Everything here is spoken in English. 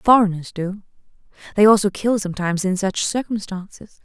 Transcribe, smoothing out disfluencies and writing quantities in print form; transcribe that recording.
Foreigners do. They also kill sometimes in such circumstances.